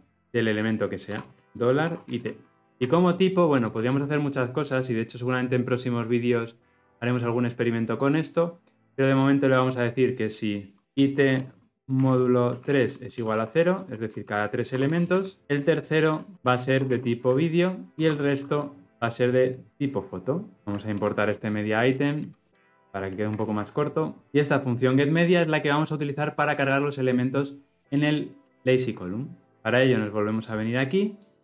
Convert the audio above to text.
del elemento que sea, $IT. Y como tipo, bueno, podríamos hacer muchas cosas y de hecho seguramente en próximos vídeos haremos algún experimento con esto, pero de momento le vamos a decir que si IT módulo 3 es igual a 0, es decir, cada 3 elementos, el tercero va a ser de tipo vídeo y el resto va a ser de tipo foto. Vamos a importar este media item para que quede un poco más corto. Y esta función getMedia es la que vamos a utilizar para cargar los elementos en el lazy column. Para ello nos volvemos a venir aquí